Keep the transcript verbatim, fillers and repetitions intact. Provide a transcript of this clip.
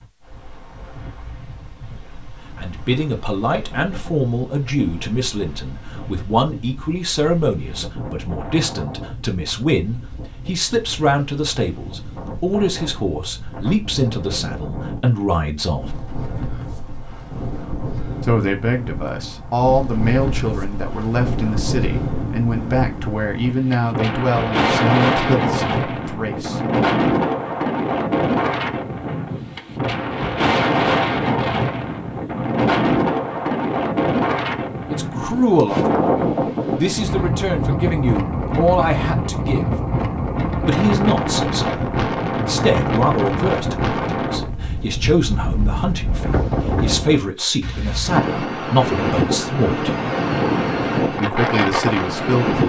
and bidding a polite and formal adieu to Miss Linton, with one equally ceremonious but more distant to Miss Wynne, he slips round to the stables, orders his horse, leaps into the saddle, and rides off. So they begged of us all the male children that were left in the city, and went back to where even now they dwell in the snowy cliffs of Thrace. It's cruel of them. This is the return for giving you all I had to give. But he is not so sad. Instead, rather averse to quietness. He has chosen home the hunting field, his favourite seat in a saddle, not in a boat's thwart. And quickly the city was filled with